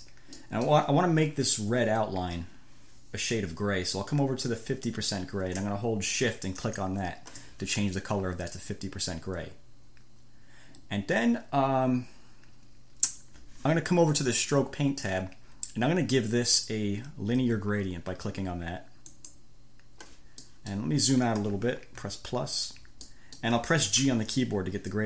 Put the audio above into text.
And I want to make this red outline a shade of gray, so I'll come over to the 50% gray, and I'm going to hold Shift and click on that to change the color of that to 50% gray. And then I'm going to come over to the Stroke Paint tab, and I'm going to give this a linear gradient by clicking on that. And let me zoom out a little bit, press plus, and I'll press G on the keyboard to get the gradient.